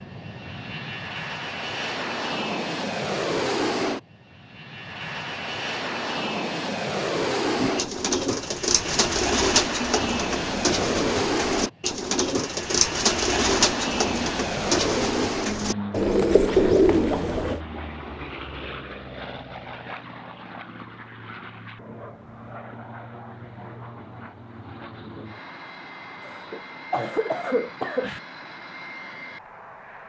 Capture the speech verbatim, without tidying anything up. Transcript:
(no speech)